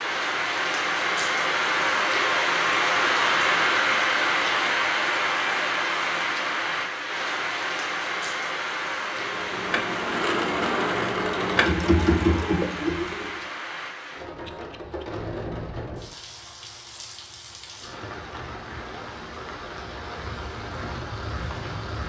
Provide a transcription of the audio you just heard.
(no speech)